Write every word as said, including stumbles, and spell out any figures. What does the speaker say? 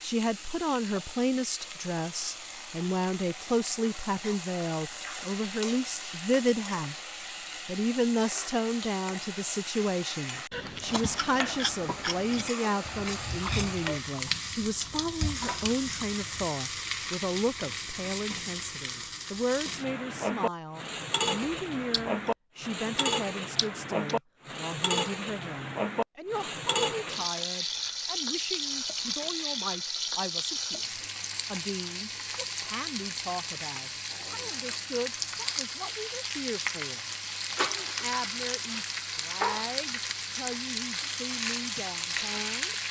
She had put on her plainest dress and wound a closely patterned veil over her least vivid hat, but even thus toned down to the situation she was conscious of blazing out from it inconveniently. He was following her own train of thought with a look of pale intensity. The words made her smile, and moving nearer she bent her head and stood still while he undid her hair. "And you're horribly tired and wishing with all your might I wasn't here. Undine, what can we talk about? I understood that was what we were here for. Didn't Abner East Spragg tell you he'd seen me downtown?